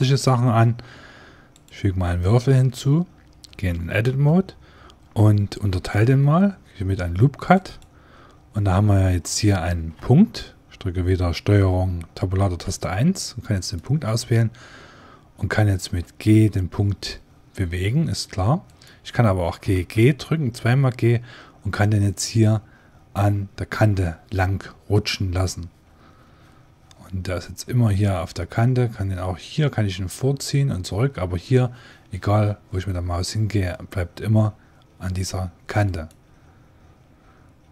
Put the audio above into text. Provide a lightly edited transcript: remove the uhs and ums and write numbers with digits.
Sachen an. Ich füge mal einen Würfel hinzu, gehe in den Edit Mode und unterteile den mal mit einem Loop Cut. Und da haben wir jetzt hier einen Punkt. Ich drücke wieder Steuerung Tabulator Taste 1 und kann jetzt den Punkt auswählen und kann jetzt mit G den Punkt bewegen, ist klar. Ich kann aber auch G drücken, zweimal G, und kann den jetzt hier an der Kante lang rutschen lassen. Und der ist jetzt immer hier auf der Kante, kann den auch hier, kann ich ihn vorziehen und zurück, aber hier, egal wo ich mit der Maus hingehe, bleibt immer an dieser Kante.